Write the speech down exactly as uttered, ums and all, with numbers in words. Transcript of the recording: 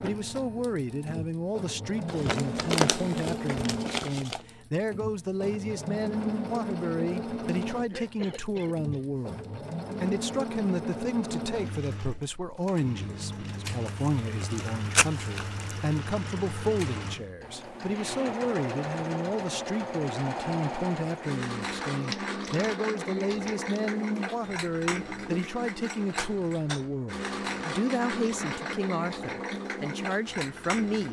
But he was so worried at having all the street boys in the town point after him, exclaim, "There goes the laziest man in Waterbury," that he tried taking a tour around the world. And it struck him that the things to take for that purpose were oranges, because California is the orange country, and comfortable folding chairs. But he was so worried at having all the street boys in the town point after him and exclaim, "There goes the laziest man in Waterbury," that he tried taking a tour around the world. Do thou hasten to King Arthur, and charge him from me